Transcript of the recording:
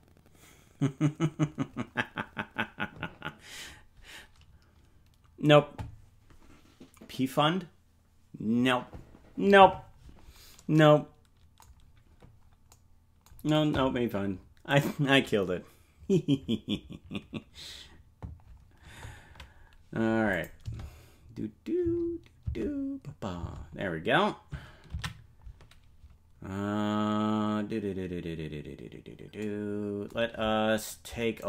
Nope. P-Fund? Nope. Nope. Nope. No, P-Fund. I killed it. All right. There we go. Let us take